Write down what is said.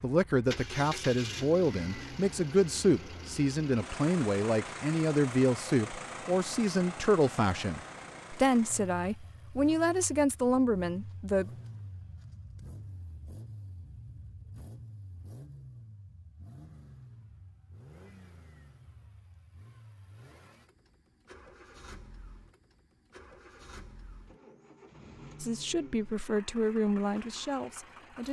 The liquor that the calf's head is boiled in makes a good soup, seasoned in a plain way like any other veal soup, or seasoned turtle fashion. Then, said I, when you led us against the lumbermen, this should be referred to a room lined with shelves.